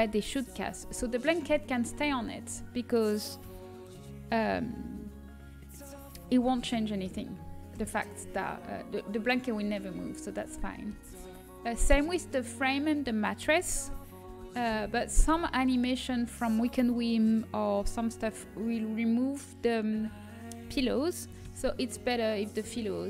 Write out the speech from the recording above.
they should cast. So the blanket can stay on it because it won't change anything. The fact that the blanket will never move, so that's fine. Same with the frame and the mattress, but some animation from Weekend Whim or some stuff will remove the pillows, so it's better if the